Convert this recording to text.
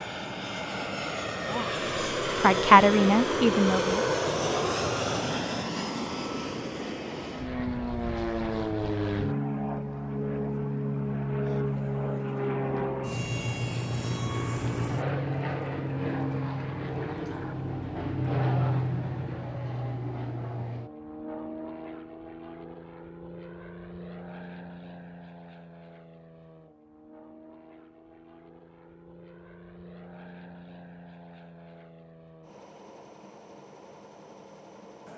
Yeah, cried Katerina, even nobler.